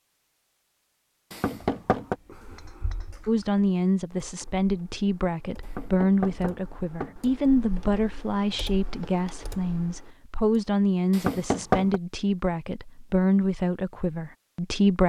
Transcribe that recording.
Posed on the ends of the suspended T-bracket burned without a quiver. Even the butterfly-shaped gas flames posed on the ends of the suspended T-bracket burned without a quiver. T-bracket